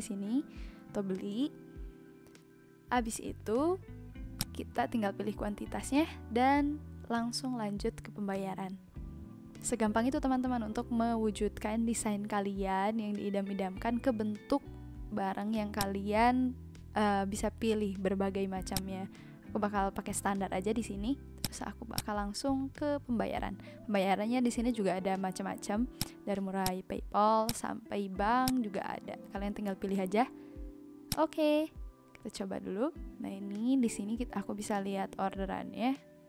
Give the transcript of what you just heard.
sini atau beli. Habis itu kita tinggal pilih kuantitasnya dan langsung lanjut ke pembayaran. Segampang itu teman-teman untuk mewujudkan desain kalian yang diidam-idamkan ke bentuk barang yang kalian bisa pilih berbagai macamnya. Aku bakal pakai standar aja di sini. Terus aku bakal langsung ke pembayaran. Pembayarannya di sini juga ada macam-macam, dari mulai PayPal sampai bank juga ada. Kalian tinggal pilih aja. Oke, kita coba dulu. Nah ini di sini aku bisa lihat orderannya.